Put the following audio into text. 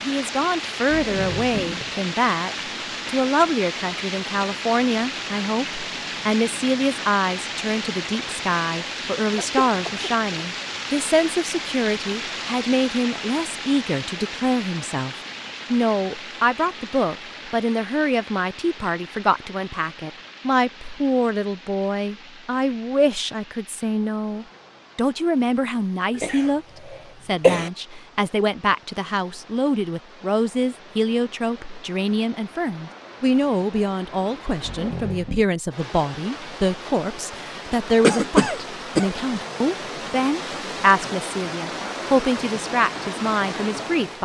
He has gone further away than that, to a lovelier country than California, I hope. And Miss Celia's eyes turned to the deep sky where early stars were shining. His sense of security had made him less eager to declare himself. No, I brought the book, but in the hurry of my tea party forgot to unpack it. My poor little boy. I wish I could say no. Don't you remember how nice he looked? Said Blanche, as they went back to the house loaded with roses, heliotrope, geranium, and ferns. We know beyond all question from the appearance of the body, the corpse, that there was a fight, an encounter. Oh, then? Asked Miss Celia, hoping to distract his mind from his grief